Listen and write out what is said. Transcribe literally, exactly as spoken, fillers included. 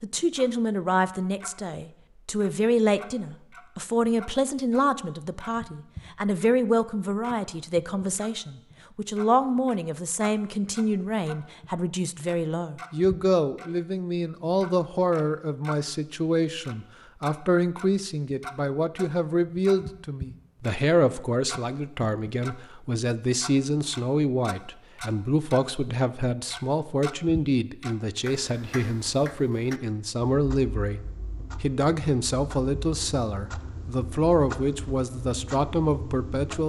The two gentlemen arrived the next day to a very late dinner, affording a pleasant enlargement of the party and a very welcome variety to their conversation, which a long morning of the same continued rain had reduced very low. You go, leaving me in all the horror of my situation, after increasing it by what you have revealed to me. The hair, of course, like the ptarmigan, was at this season snowy white, and Blue Fox would have had small fortune indeed in the chase had he himself remained in summer livery. He dug himself a little cellar, the floor of which was the stratum of perpetual